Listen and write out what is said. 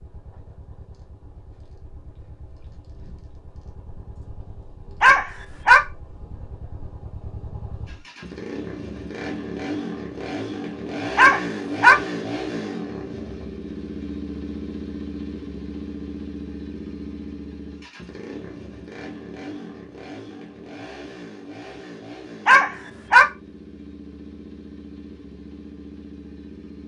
(no speech)